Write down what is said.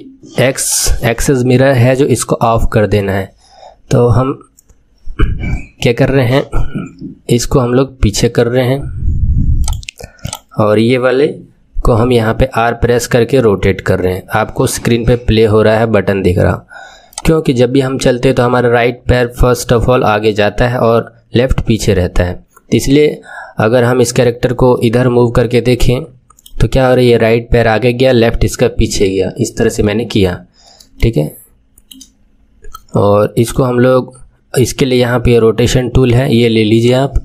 Access mirror है जो इसको ऑफ कर देना है। तो हम क्या कर रहे हैं, इसको हम लोग पीछे कर रहे हैं और ये वाले को हम यहाँ पे R प्रेस करके रोटेट कर रहे हैं। आपको स्क्रीन पे प्ले हो रहा है, बटन दिख रहा, क्योंकि जब भी हम चलते हैं तो हमारा राइट पैर फर्स्ट ऑफ ऑल आगे जाता है और लेफ्ट पीछे रहता है। इसलिए अगर हम इस कैरेक्टर को इधर मूव करके देखें तो क्या हो रहा है, ये राइट पैर आगे गया, लेफ्ट इसका पीछे गया, इस तरह से मैंने किया, ठीक है। और इसको हम लोग इसके लिए यहाँ पे रोटेशन टूल है, ये ले लीजिए आप।